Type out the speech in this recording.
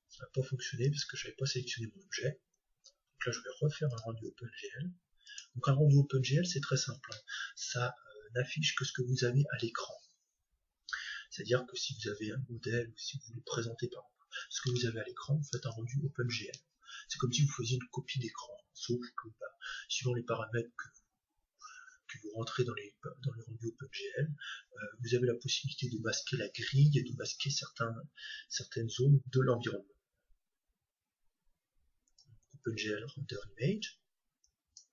Ça n'a pas fonctionné parce que je n'avais pas sélectionné mon objet. Donc là, je vais refaire un rendu OpenGL. Donc un rendu OpenGL, c'est très simple. Ça n'affiche que ce que vous avez à l'écran. C'est-à-dire que si vous avez un modèle ou si vous voulez présenter par exemple ce que vous avez à l'écran, vous faites un rendu OpenGL. C'est comme si vous faisiez une copie d'écran, sauf que suivant les paramètres que vous rentrez dans les rendus OpenGL, vous avez la possibilité de masquer la grille et de masquer certaines zones de l'environnement. OpenGL Render Image.